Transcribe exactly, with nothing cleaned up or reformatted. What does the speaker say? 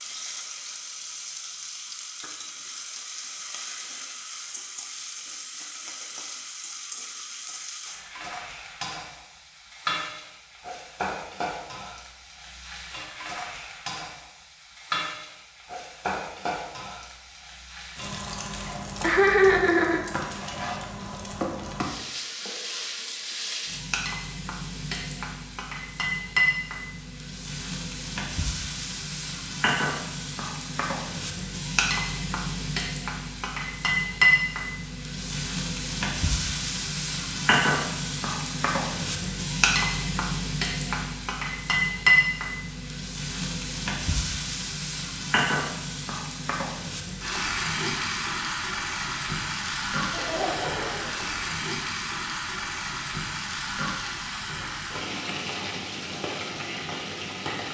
(no speech)